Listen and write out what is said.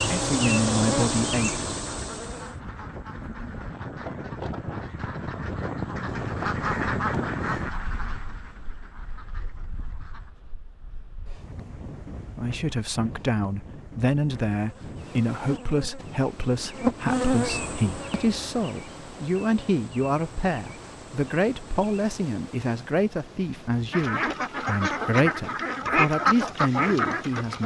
Every limb in my body ached. I should have sunk down, then and there, in a hopeless, helpless, hapless heap. It is so. You and he, you are a pair. The great Paul Lessingham is as great a thief as you, and greater, for at least than you he has